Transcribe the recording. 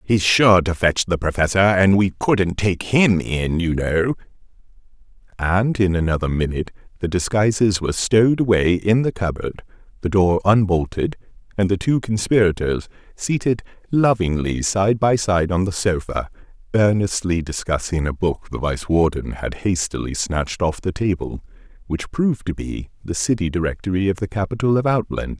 He's sure to fetch the Professor, and we couldn't take him in, you know." And in another minute the disguises were stowed away in the cupboard, the door unbolted, and the two conspirators seated lovingly side by side on the sofa, earnestly discussing a book the Vice-Warden had hastily snatched off the table, which proved to be the city directory of the capital of Outland.